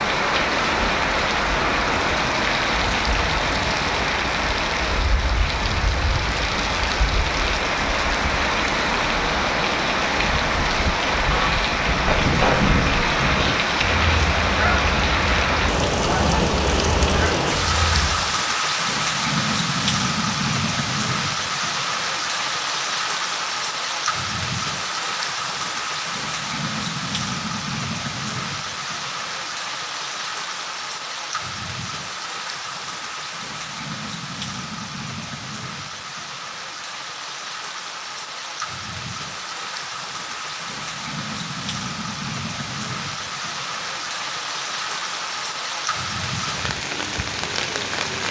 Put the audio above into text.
(no speech)